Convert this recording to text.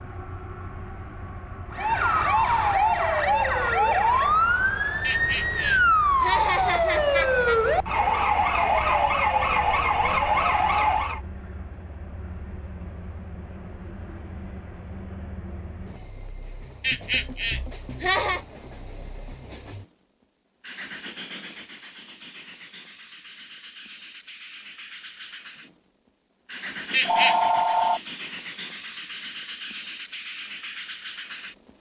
(no speech)